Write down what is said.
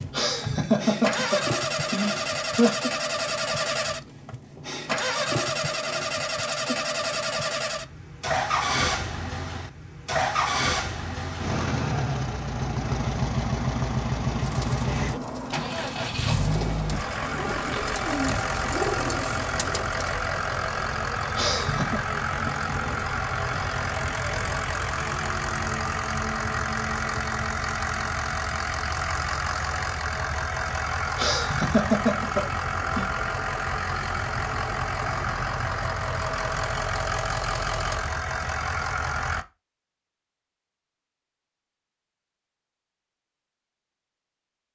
(no speech)